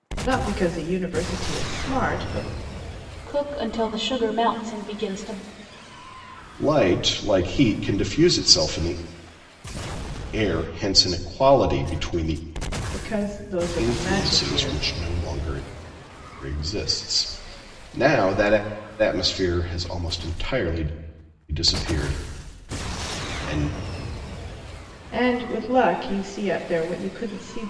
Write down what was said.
Not because the university is smart, but... Cook until the sugar melts and begins to... Light, like heat, can diffuse itself in the air, hence inequality between the influences which no longer exists. Now that atmosphere has almost entirely disappeared. And with luck, you see up there what you couldn't see